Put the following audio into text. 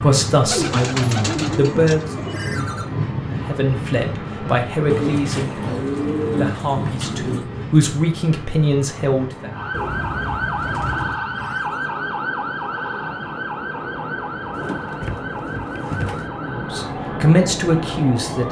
'Twas thus I wooed the birds of heaven fled by Heracles and the Harpies too, whose reeking pinions held them. Commenced to accuse the